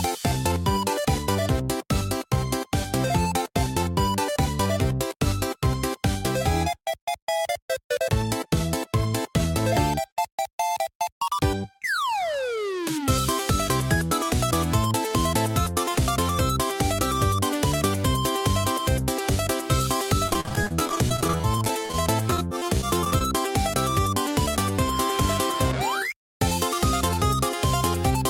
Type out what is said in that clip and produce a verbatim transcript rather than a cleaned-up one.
(no speech)